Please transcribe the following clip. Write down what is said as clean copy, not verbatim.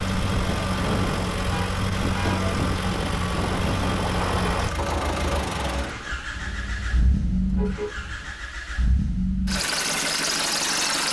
(no speech)